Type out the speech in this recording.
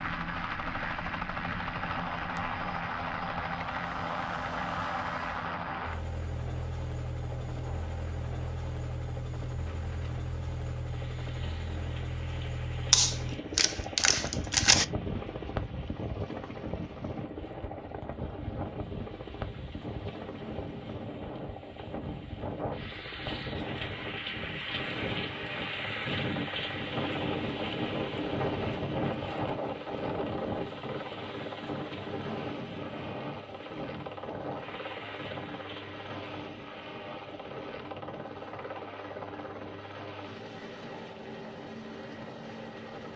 (no speech)